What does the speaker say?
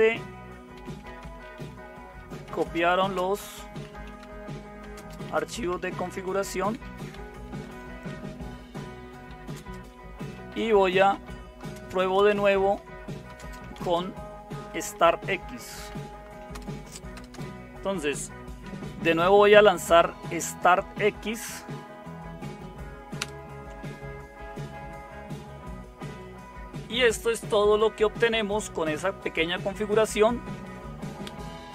copiaron los archivos de configuración y pruebo de nuevo con Start X. Entonces de nuevo voy a lanzar Start X y esto es todo lo que obtenemos con esa pequeña configuración.